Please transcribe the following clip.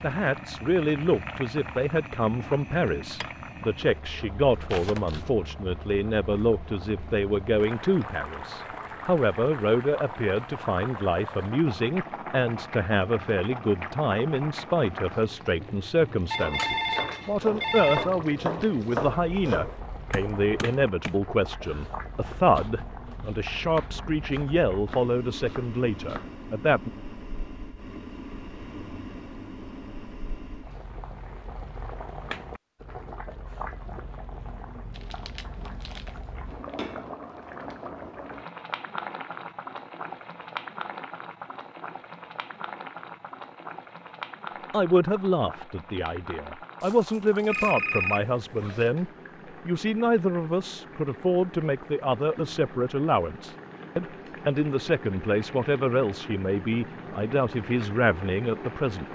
The hats really looked as if they had come from Paris. The checks she got for them, unfortunately, never looked as if they were going to Paris. However, Rhoda appeared to find life amusing and to have a fairly good time in spite of her straitened circumstances. "What on earth are we to do with the hyena?" came the inevitable question. A thud and a sharp screeching yell followed a second later. At that I would have laughed at the idea. I wasn't living apart from my husband then. You see, neither of us could afford to make the other a separate allowance. And in the second place, whatever else he may be, I doubt if he's ravening at the present